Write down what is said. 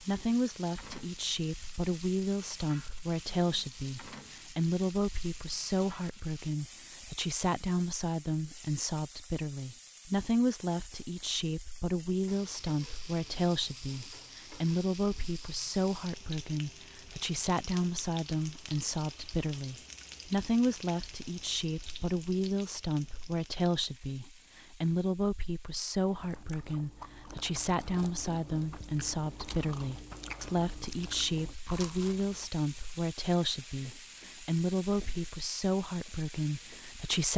Nothing was left to each sheep but a wee little stump where a tail should be, and Little Bo Peep was so heartbroken that she sat down beside them and sobbed bitterly. Nothing was left to each sheep but a wee little stump where a tail should be, and Little Bo Peep was so heartbroken that she sat down beside them and sobbed bitterly. Nothing was left to each sheep but a wee little stump where a tail should be, and Little Bo Peep was so heartbroken that she sat down beside them and sobbed bitterly. Left to each sheep but a wee little stump where a tail should be, and Little Bo Peep was so heartbroken that she sat